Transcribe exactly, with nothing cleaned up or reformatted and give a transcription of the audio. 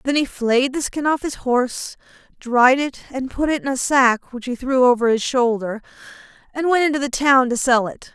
Then he flayed the skin off his horse, dried it, and put it in a sack which he threw over his shoulder, and went into the town to sell it.